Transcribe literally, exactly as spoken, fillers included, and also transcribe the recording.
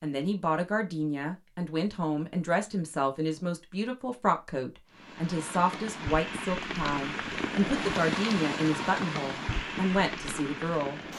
and then he bought a gardenia, and went home and dressed himself in his most beautiful frock-coat, and his softest white silk tie, and put the gardenia in his buttonhole, and went to see the girl.